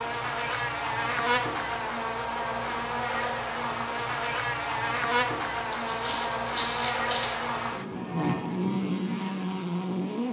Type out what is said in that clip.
(no speech)